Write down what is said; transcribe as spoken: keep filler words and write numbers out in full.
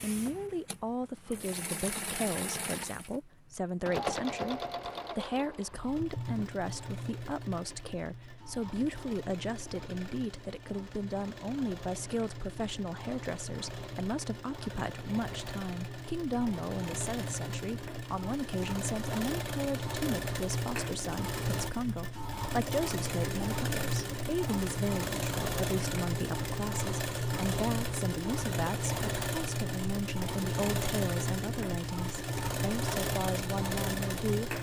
In nearly all the figures of the Book of Kells, for example, seventh or eighth century, the hair is combed and dressed with the utmost care, so beautifully adjusted indeed that it could have been done only by skilled professional hairdressers and must have occupied much time. King Domno in the seventh century on one occasion sent a many-colored tunic to his foster son, Prince Congo, like Joseph's hood in many colors. Bathing is very usual, at least among the upper classes, and baths and the use of baths are constantly mentioned in the old tales and other writings. And so far as one man may do,